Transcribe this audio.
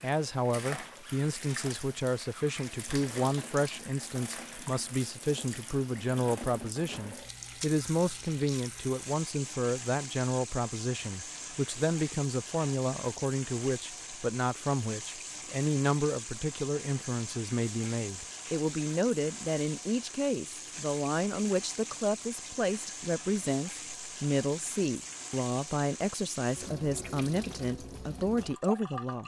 As, however, the instances which are sufficient to prove one fresh instance must be sufficient to prove a general proposition, it is most convenient to at once infer that general proposition, which then becomes a formula according to which, but not from which, any number of particular inferences may be made. It will be noted that in each case, the line on which the clef is placed represents middle C, law by an exercise of his omnipotent authority over the law.